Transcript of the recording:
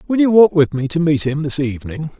Will you walk with me to meet him this evening?